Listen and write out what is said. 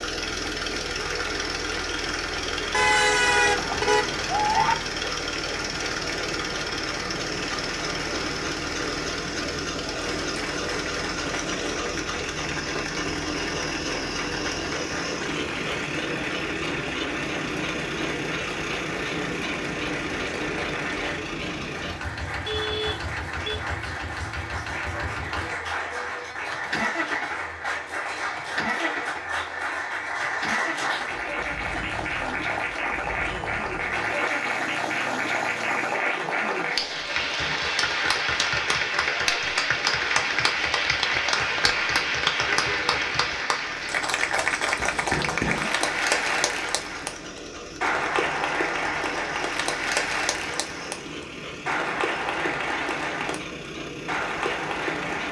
(no speech)